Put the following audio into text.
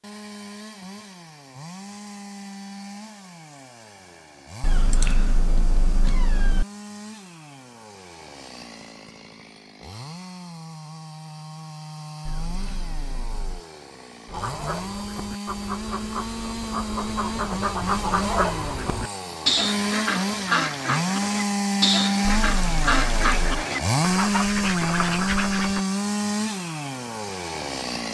(no speech)